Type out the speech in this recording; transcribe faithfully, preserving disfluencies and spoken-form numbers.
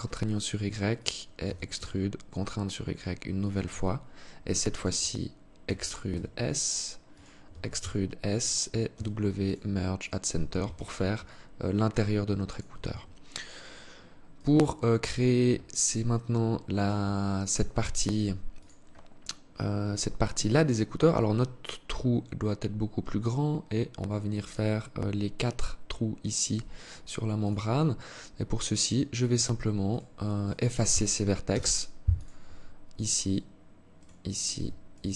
Contraignons sur Y et extrude, contraindre sur Y une nouvelle fois. Et cette fois-ci, extrude S, extrude S et W merge at center pour faire euh, l'intérieur de notre écouteur. Pour euh, créer, c'est maintenant la, cette partie, euh, cette partie-là des écouteurs. Alors notre trou doit être beaucoup plus grand et on va venir faire euh, les quatre trous ici sur la membrane. Et pour ceci, je vais simplement euh, effacer ces vertex ici, ici,